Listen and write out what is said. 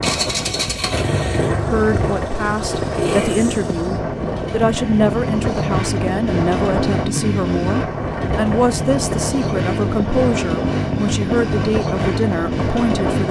heard what passed at the interview, that I should never enter the house again and never attempt to see her more? And was this the secret of her composure when she heard the date of the dinner appointed for